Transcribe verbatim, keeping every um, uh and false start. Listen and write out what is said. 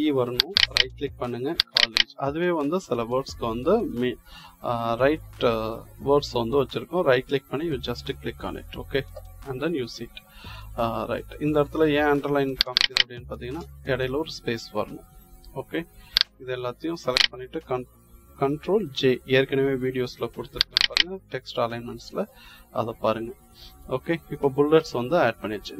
வரணும், right click பண்ணுங்க, college. அதுவே வந்து சில வேர்ட்ஸ்க்கு வந்து ரைட் வேர்ட்ஸ் வந்து வச்சிருக்கோம். ரைட் கிளிக் பண்ணி you just click on it. Okay, and then use it. Right, இந்த இடத்துல ஏன் அண்டர்லைன் காமிக்குது அப்படின்னு பார்த்தீங்கன்னா இடையில ஒரு ஸ்பேஸ் வரணும். ஓகே, இது எல்லாத்தையும் செலக்ட் பண்ணிட்டு கன் கண்ட்ரோல் ஜே ஏற்கனவே வீடியோஸ்ல கொடுத்துருக்கேன் பாருங்க, டெக்ஸ்ட் அலைன்மெண்ட்ஸ்ல அதை பாருங்க. ஓகே, இப்போ புல்லட்ஸ் வந்து ஆட் பண்ணிடுச்சு.